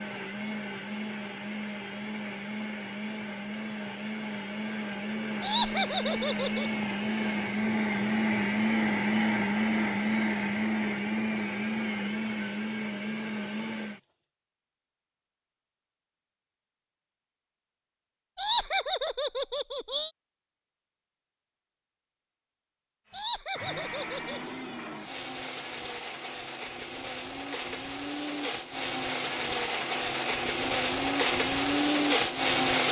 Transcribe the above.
(no speech)